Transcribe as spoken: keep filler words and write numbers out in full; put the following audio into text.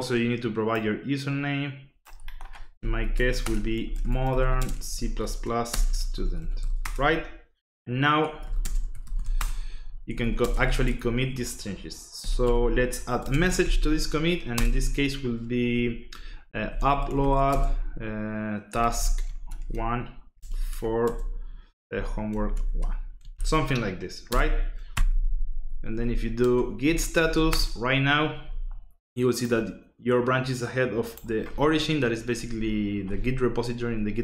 Also, you need to provide your username. In my case, will be modern C plus plus student, right? And now you can go actually commit these changes. So let's add a message to this commit, and in this case will be uh, upload uh, task one for uh, homework one, something like this, right? And then if you do git status right now, you will see that your branch is ahead of the origin, that is basically the Git repository in the Git